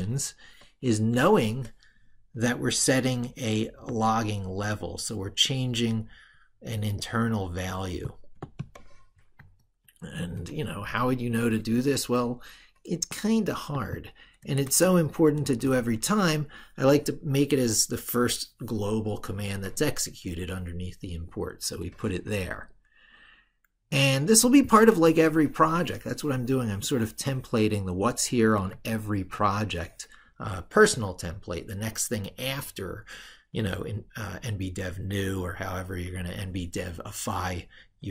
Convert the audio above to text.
is knowing that we're setting a logging level. So we're changing an internal value. And, you know, how would you know to do this? Well, it's kind of hard. And it's so important to do every time. I like to make it as the first global command that's executed underneath the import. So we put it there. And this will be part of like every project. That's what I'm doing. I'm sort of templating the what's here on every project, personal template, the next thing after, you know, in NBDev new or however you're going to NBDevify